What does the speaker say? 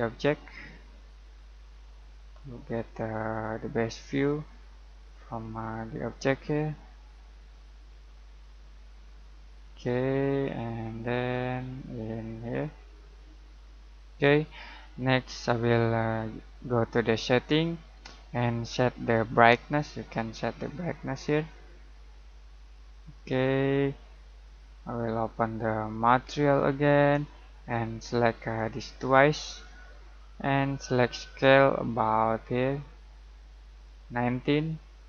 object to get the best view from the object here. Okay, and then in here. Okay, next I will go to the setting and set the brightness. You can set the brightness here. Okay, I will open the material again and select this twice and select scale about here 19.